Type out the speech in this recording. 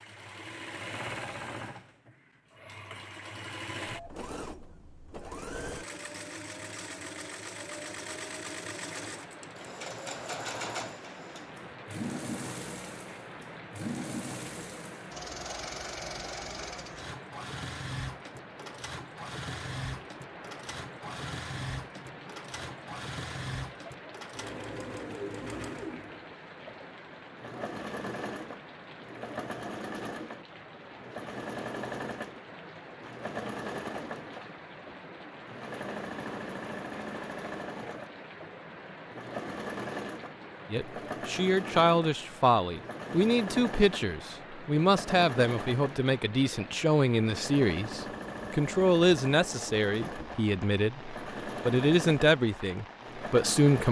Yet, sheer childish folly. We need 2 pitchers. We must have them if we hope to make a decent showing in the series. Control is necessary, he admitted, but it isn't everything. But soon